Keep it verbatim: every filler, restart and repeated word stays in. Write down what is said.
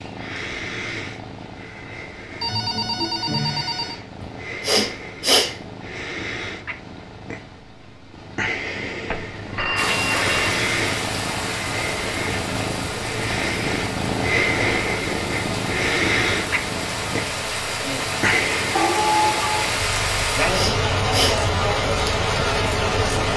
(no speech)